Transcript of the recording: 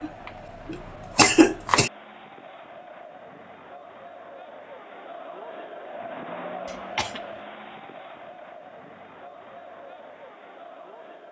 (no speech)